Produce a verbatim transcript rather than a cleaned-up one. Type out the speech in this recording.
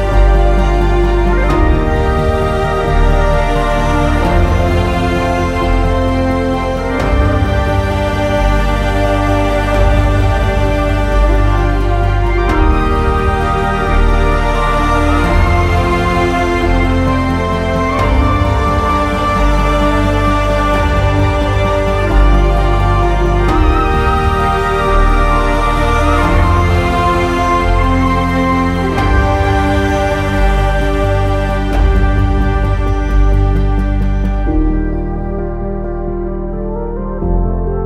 (no speech)